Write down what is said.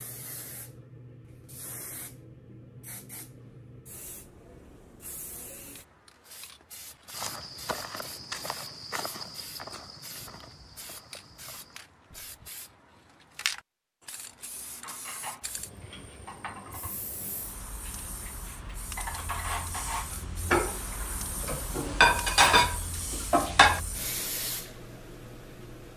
(no speech)